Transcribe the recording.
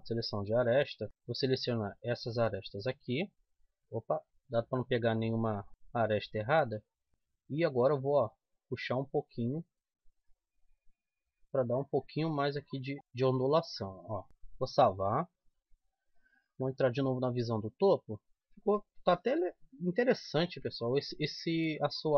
Seleção de aresta. Vou selecionar essas arestas aqui. Opa, dá para não pegar nenhuma aresta errada. E agora eu vou puxar um pouquinho para dar um pouquinho mais aqui de ondulação. Vou salvar. Vou entrar de novo na visão do topo. Tá até interessante, pessoal, esse